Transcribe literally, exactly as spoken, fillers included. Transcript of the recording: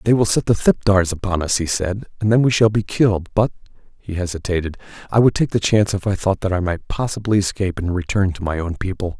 "They will set the Thipdars upon us," he said, "and then we shall be killed, but—" he hesitated. "I would take the chance if I thought that I might possibly escape and return to my own people."